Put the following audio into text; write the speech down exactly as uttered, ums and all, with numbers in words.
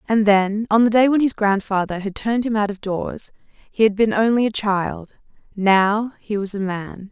And then, on the day when his grandfather had turned him out of doors, he had been only a child. Now he was a man.